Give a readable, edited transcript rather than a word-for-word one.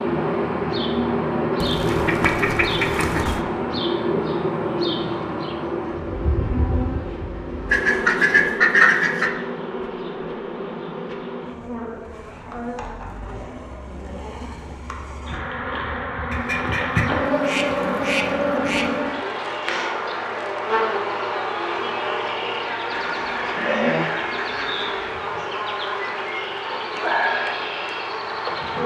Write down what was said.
(no speech)